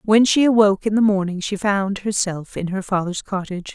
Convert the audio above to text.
When she awoke in the morning, she found herself in her father's cottage.